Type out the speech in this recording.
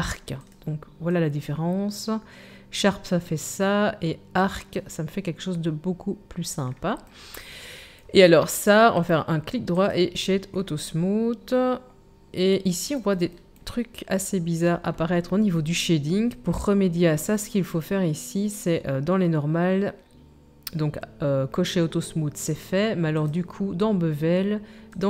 arc. Donc voilà la différence. Sharp ça fait ça et arc ça me fait quelque chose de beaucoup plus sympa. Et alors ça, on va faire un clic droit et Shade Auto Smooth. Et ici on voit des trucs assez bizarres apparaître au niveau du shading. Pour remédier à ça, ce qu'il faut faire ici, c'est dans les normales, donc cocher Auto Smooth c'est fait, mais alors du coup dans Bevel, dans